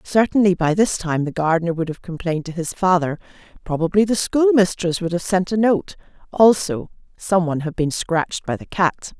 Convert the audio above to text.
Certainly by this time the gardener would have complained to his father. Probably the schoolmistress would have sent a note. Also, someone had been scratched by the cat.